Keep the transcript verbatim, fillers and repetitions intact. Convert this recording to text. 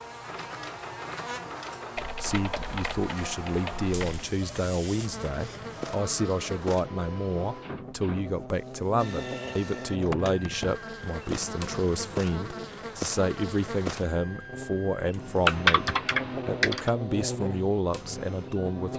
said you thought you should leave deal on Tuesday or Wednesday. I said I should write no more till you got back to London. Leave it to your ladyship, my best and truest friend, to say everything to him for and from me. It will come best from your lips and adorned with